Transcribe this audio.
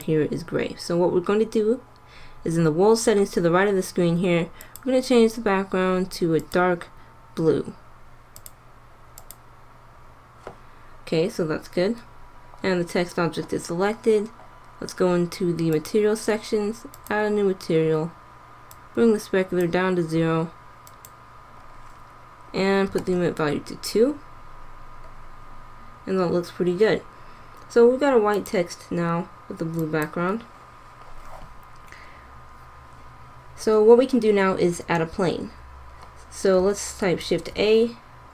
here is gray. So what we're going to do is in the wall settings to the right of the screen here, we're going to change the background to a dark blue. Okay, so that's good. And the text object is selected. Let's go into the material sections, add a new material, bring the specular down to 0, and put the emit value to 2. And that looks pretty good. So we've got a white text now with a blue background. So what we can do now is add a plane. So let's type Shift A,